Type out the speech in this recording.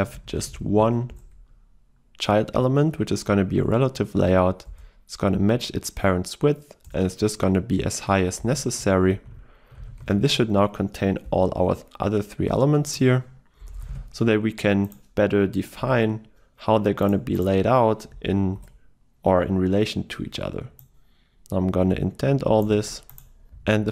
have just one child element, which is going to be a relative layout. It's going to match its parent's width, and it's just going to be as high as necessary. And this should now contain all our other 3 elements here, so that we can better define how they're going to be laid out in relation to each other. I'm going to indent all this. And the